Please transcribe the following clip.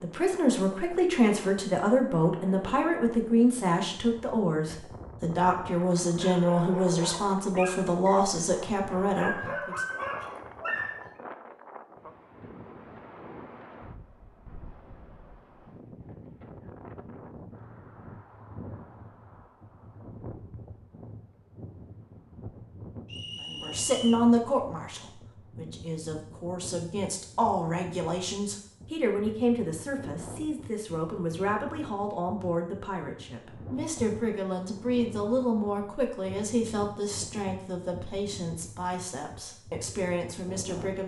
The prisoners were quickly transferred to the other boat, and the pirate with the green sash took the oars. The doctor was the general who was responsible for the losses at Caporetto. We're sitting on the court-martial, which is, of course, against all regulations. Peter, when he came to the surface, seized this rope and was rapidly hauled on board the pirate ship. Mr. Briggerland breathed a little more quickly as he felt the strength of the patient's biceps. Experience for Mr. Brigham